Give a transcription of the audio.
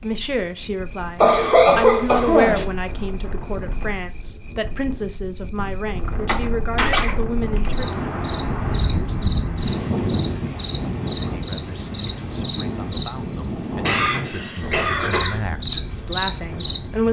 "Monsieur," she replied, "I was not aware when I came to the court of France that princesses of my rank were to be regarded as the women in Turkey." Scarcely city representatives spring up about them and encompass them with its own act. Laughing, and